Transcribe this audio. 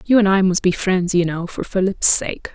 You and I must be friends, you know, for Philip's sake.